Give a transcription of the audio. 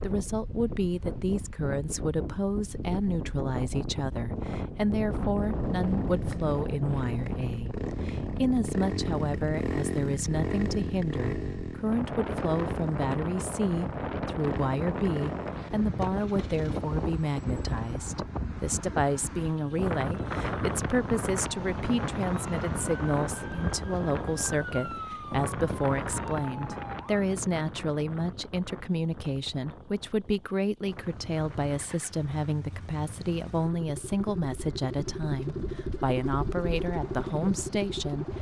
the result would be that these currents would oppose and neutralize each other, and therefore none would flow in wire A. Inasmuch, however, as there is nothing to hinder, current would flow from battery C through wire B, and the bar would therefore be magnetized. This device being a relay, its purpose is to repeat transmitted signals into a local circuit, as before explained. There is naturally much intercommunication, which would be greatly curtailed by a system having the capacity of only a single message at a time, by an operator at the home station,